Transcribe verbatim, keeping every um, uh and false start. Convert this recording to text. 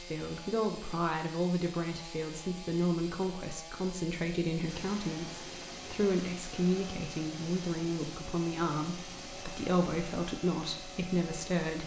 field, with all the pride of all the De Brantefields since the Norman conquest concentrated in her countenance, threw an excommunicating, withering look upon the arm, but the elbow felt it not, it never stirred.